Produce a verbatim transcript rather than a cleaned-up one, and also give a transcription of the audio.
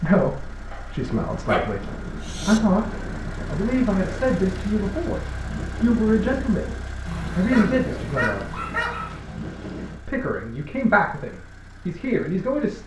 No. She smiled slightly. I thought, I believe I have said this to you before. You were a gentleman. I really did, Mister Glenarm. Pickering, you came back with him. He's here, and he's going to...